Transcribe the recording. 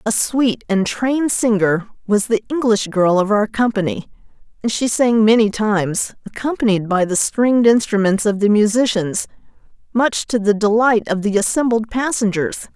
A sweet and trained singer was the English girl of our company, and she sang many times, accompanied by the stringed instruments of the musicians, much to the delight of the assembled passengers.